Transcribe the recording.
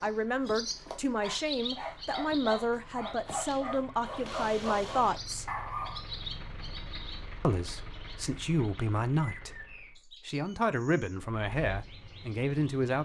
I remembered, to my shame, that my mother had but seldom occupied my thoughts. "Colours, since you will be my knight." She untied a ribbon from her hair and gave it into his